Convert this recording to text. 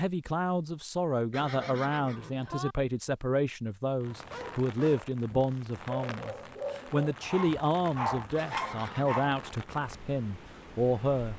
Heavy clouds of sorrow gather around the anticipated separation of those who had lived in the bonds of harmony, when the chilly arms of death are held out to clasp him or her